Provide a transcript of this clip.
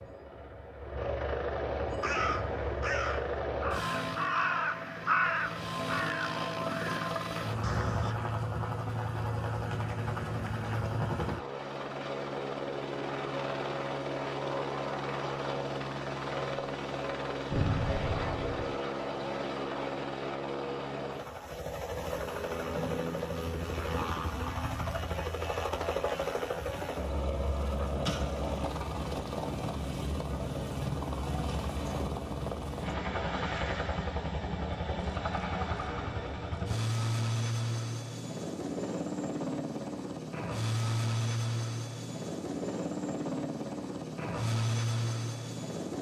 (no speech)